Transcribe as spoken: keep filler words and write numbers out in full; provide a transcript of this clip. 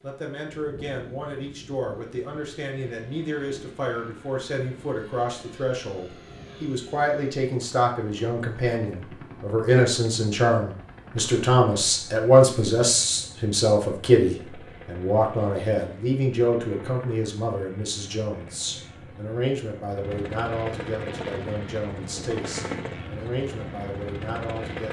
Let them enter again, one at each door, with the understanding that neither is to fire before setting foot across the threshold. He was quietly taking stock of his young companion, of her innocence and charm. Mister Thomas at once possessed himself of Kitty and walked on ahead, leaving Joe to accompany his mother and Missus Jones. An arrangement, by the way, not altogether to that young gentleman's taste. An arrangement, by the way, not altogether